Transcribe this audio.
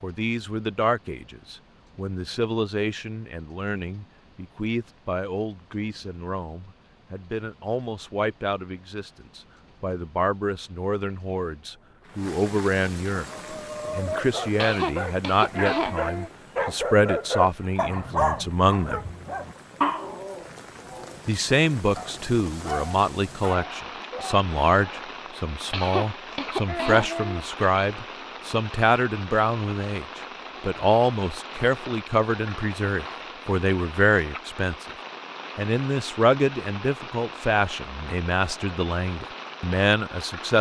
For these were the Dark Ages, when the civilization and learning bequeathed by old Greece and Rome had been almost wiped out of existence by the barbarous northern hordes who overran Europe, and Christianity had not yet time to spread its softening influence among them. These same books, too, were a motley collection, some large, some small, some fresh from the scribe, some tattered and brown with age, but all most carefully covered and preserved, for they were very expensive. And in this rugged and difficult fashion they mastered the language. Man, a successful